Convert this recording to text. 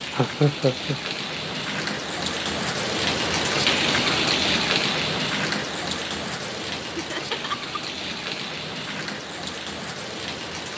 (no speech)